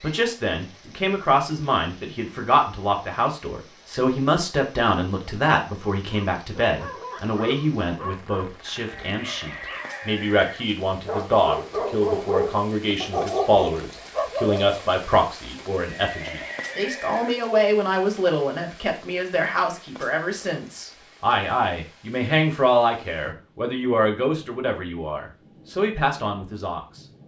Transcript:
But just then it came across his mind that he had forgotten to lock the house door, so he must step down and look to that before he came back to bed, and away he went with both shift and sheet. Maybe Rakkeed wanted the dog to kill before a congregation of his followers, killing us by proxy or in effigy. They stole me away when I was little and have kept me as their housekeeper ever since. Aye, you may hang for all I care, whether you are a ghost or whatever you are. So he passed on with his ox.